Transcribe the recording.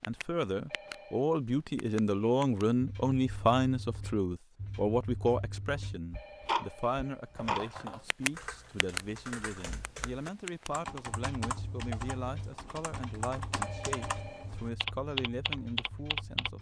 And further, all beauty is in the long run only fineness of truth, or what we call expression, the finer accommodation of speech to that vision within. The elementary particles of language will be realized as color and light and shape through his scholarly living in the full sense of